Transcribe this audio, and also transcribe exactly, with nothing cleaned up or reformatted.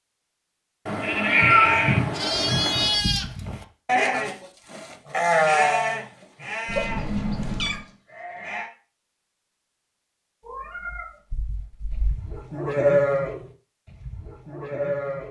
Yeah.